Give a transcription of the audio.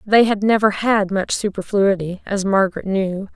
They had never had much superfluity, as Margaret knew,